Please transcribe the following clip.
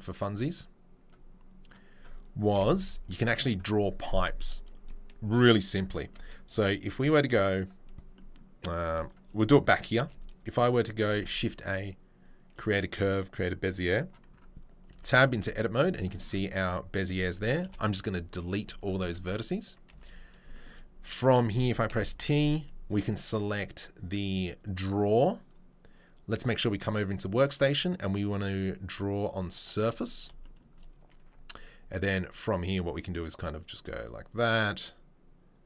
for funsies was you can actually draw pipes really simply. So if we were to go, we'll do it back here. If I were to go Shift A, create a curve, create a Bezier, tab into edit mode, and you can see our Beziers there. I'm just going to delete all those vertices. From here, if I press T, we can select the draw. Let's make sure we come over into workstation and we want to draw on surface. And then from here, what we can do is kind of just go like that.